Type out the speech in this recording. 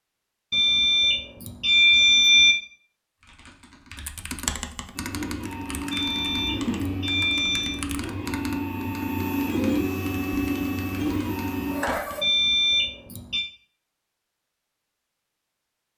(no speech)